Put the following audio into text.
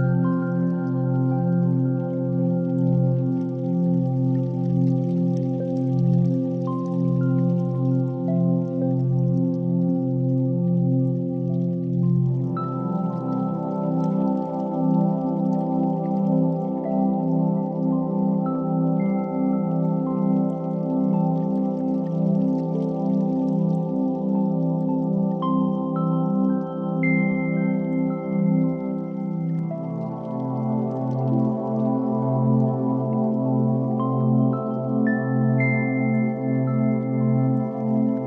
(no speech)